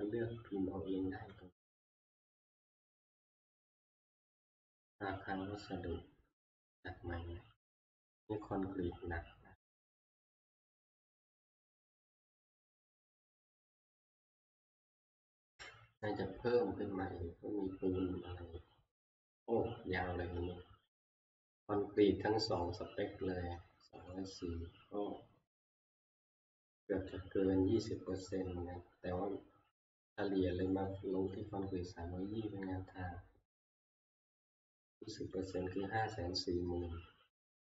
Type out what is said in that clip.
เลือกพิมพ์เอาเองได้ตรงราคาวัสดุจากใหม่นี่คอนกรีตหนักนะน่าจะเพิ่มขึ้นมาอีกก็มีปูนอะไรโอ้ยาวเลยนี่คอนกรีตทั้ง2สเปคเลย204ก็เกือบจะเกิน 20% นะแต่ว่าเฉลี่ยเลยมาลงที่คอนกรีต320เป็นแนวทาง 20% คือ 540,000